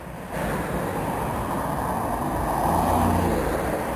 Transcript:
(no speech)